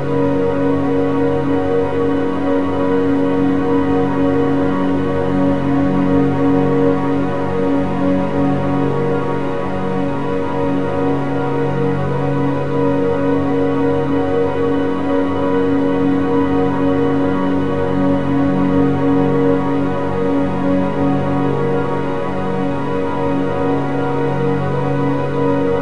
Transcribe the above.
(no speech)